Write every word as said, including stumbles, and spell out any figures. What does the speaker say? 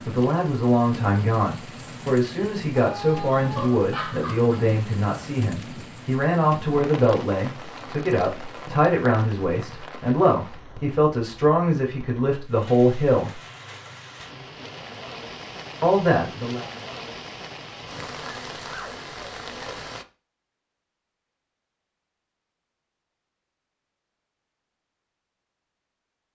But the lad was a long time gone, for as soon as he got so far into the wood that the old dame could not see him, he ran off to where the belt lay, took it up, tied it round his waist, and lo! he felt as strong as if he could lift the whole hill. All that the lad